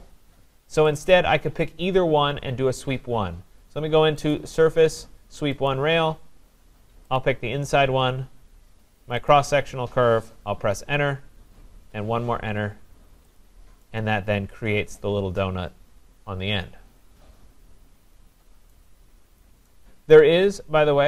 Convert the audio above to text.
So instead, I could pick either one and do a sweep 1. So let me go into Surface, Sweep 1 Rail. I'll pick the inside one. My cross-sectional curve, I'll press Enter, and one more Enter. And that then creates the little donut on the end. There is, by the way,